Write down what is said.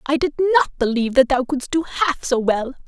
I did not believe that thou couldst do half so well.